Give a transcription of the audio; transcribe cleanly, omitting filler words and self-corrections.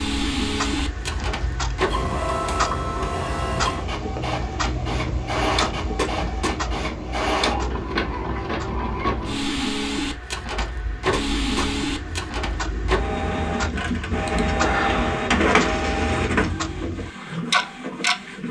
(no speech)